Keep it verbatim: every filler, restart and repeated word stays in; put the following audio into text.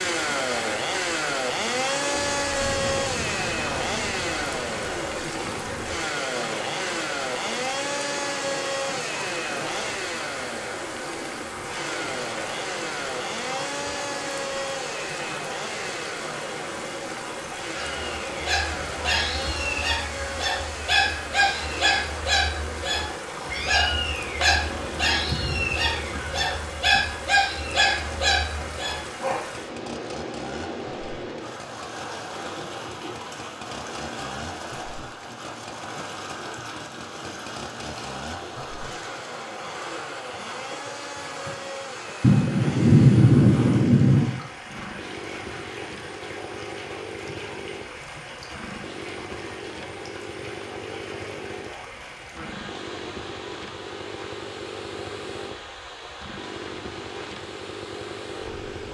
(no speech)